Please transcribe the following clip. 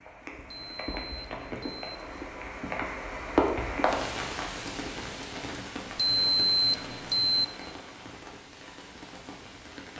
(no speech)